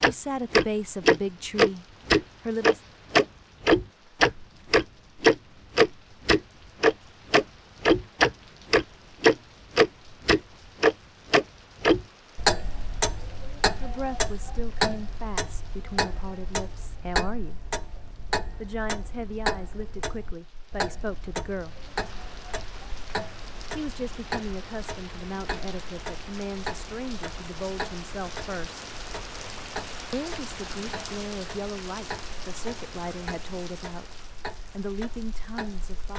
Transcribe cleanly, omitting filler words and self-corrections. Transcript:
She sat at the base of the big tree, her little... Her breath was still coming fast between her parted lips. How are you? The giant's heavy eyes lifted quickly, but he spoke to the girl. He was just becoming accustomed to the mountain etiquette that commands a stranger to divulge himself first. There was the great glare of yellow light the circuit lighting had told about, and the leaping tongues of fire.